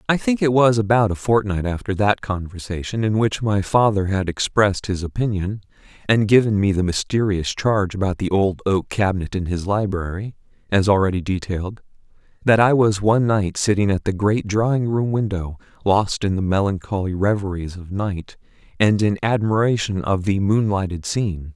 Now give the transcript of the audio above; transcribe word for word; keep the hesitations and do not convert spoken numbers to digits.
I think it was about a fortnight after that conversation in which my father had expressed his opinion and given me the mysterious charge about the old oak cabinet in his library, as already detailed, that I was one night sitting at the great drawing-room window, lost in the melancholy reveries of night, and in admiration of the moonlighted scene,